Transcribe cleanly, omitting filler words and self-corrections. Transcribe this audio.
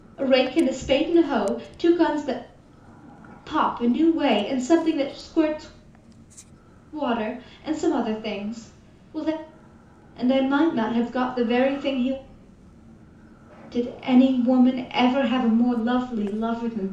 A rake and a spade and a hoe, 2 guns that pop a new way, and something that squirts water, and some other things. And I might not have got the very thing he... Did any woman ever have a more lovely lover than